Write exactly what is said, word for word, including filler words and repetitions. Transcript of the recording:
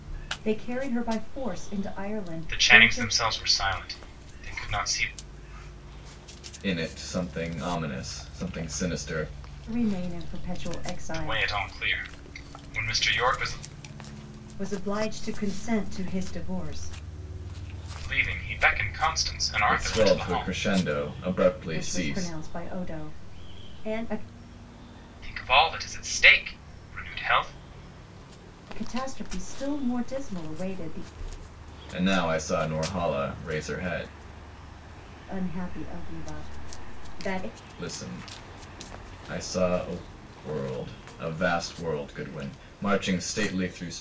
They carried her by force into Ireland. The Channings themselves were silent. They could not see. In it, something ominous, something sinister. Remain in perpetual exile. The way it all clear. When Mister York was... was obliged to consent to his divorce. Leaving, he beckoned Constance and Arthur into the hall. It swelled to a crescendo, abruptly this ceased. Was pronounced by Odo. And a... Think of all that is at stake. Renewed health. A catastrophe still more dismal awaited the... And now I saw Norhala raise her head. Unhappy Ogiva. That... Listen. I saw a world, a vast world, Goodwin, marching stately through